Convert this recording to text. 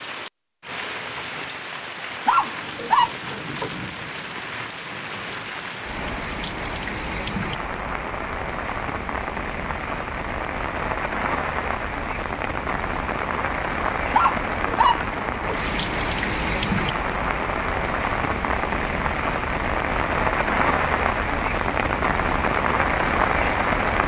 (no speech)